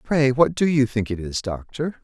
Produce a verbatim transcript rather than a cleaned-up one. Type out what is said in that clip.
Pray, what do you think it is, doctor?